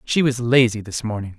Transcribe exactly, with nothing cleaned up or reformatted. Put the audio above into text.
She was lazy this morning.